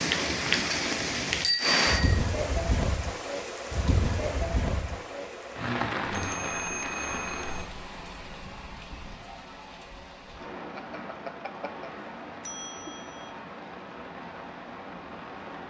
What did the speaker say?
(no speech)